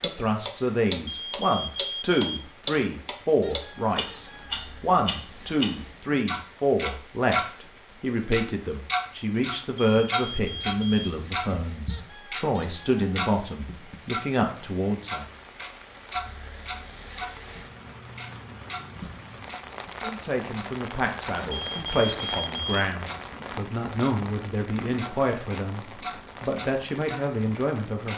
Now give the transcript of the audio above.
The thrusts are these: 1, 2, 3, 4, right. 1, 2, 3, 4, left. He repeated them. She reached the verge of a pit in the middle of the ferns. Troy stood in the bottom, looking up towards her. Taken from the pack saddles and placed upon the ground. It was not known whether there be any quiet for them, but that she might have the enjoyment of her